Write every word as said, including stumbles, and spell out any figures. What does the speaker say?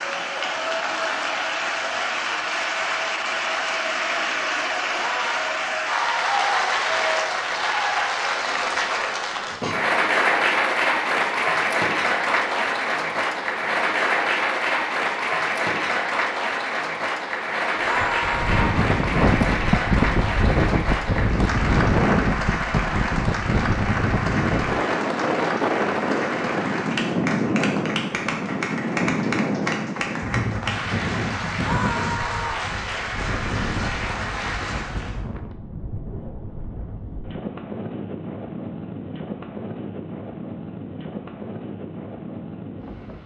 (no speech)